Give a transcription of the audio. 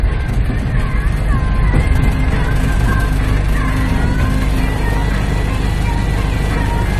(no speech)